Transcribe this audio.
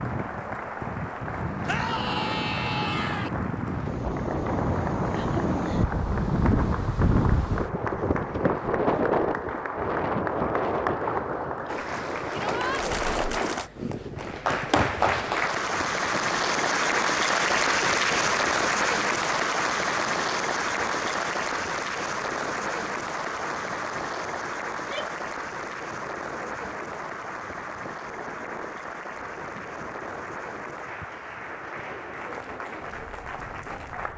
(no speech)